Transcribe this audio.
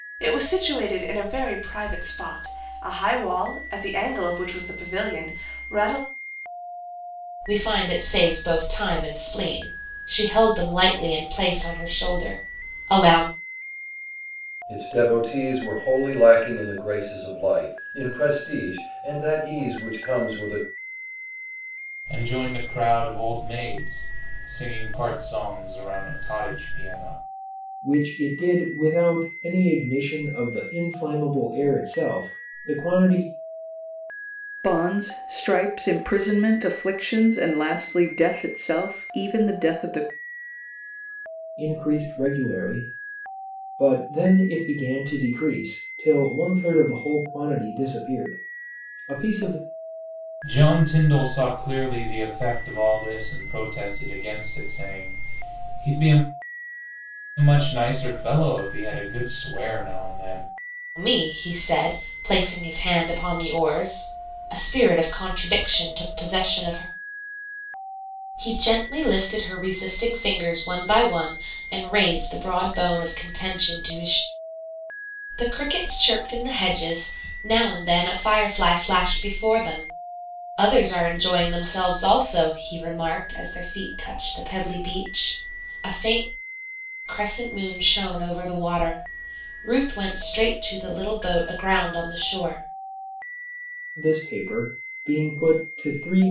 It was situated in a very private spot. A high wall, at the angle of which was the pavilion, rattled. We find it saves both time and spleen. She held them lightly in place on her shoulder. Allow. Its devotees were wholly lacking in the graces of life, in prestige, and that ease which comes with it. And joined a crowd of old maids, singing part songs around a cottage piano. Which it did without any ignition of the inflammable air itself. The quantity. Bonds, stripes, imprisonment, afflictions, and lastly death itself, even the death of the increased regularly. But then it began to decrease, till 1/3 of the whole quantity disappeared. A piece of. John Tyndall saw clearly the effect of all this and protested against it, saying, he'd be a much nicer fellow if he had a good swear now and then. Me, he said, placing his hand upon the oars. A spirit of contradiction took possession of her. He gently lifted her resisting fingers one by one and raised the broad bone of contention to his The crickets chirped in the hedges. Now and then a firefly flashed before them. Others are enjoying themselves also, he remarked as their feet touched the pebbly beach. A faint crescent moon shone over the water. Ruth went straight to the little boat aground on the shore. This paper, being put to 3